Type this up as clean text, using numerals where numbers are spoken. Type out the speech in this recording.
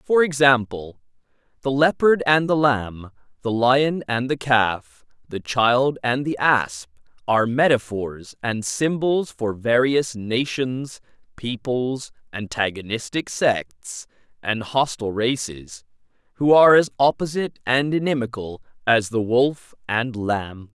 For example, the leopard and the lamb, the lion and the calf, the child and the asp are metaphors and symbols for various nations, peoples, antagonistic sects, and hostile races, who are as opposite and inimical as the wolf and lamb.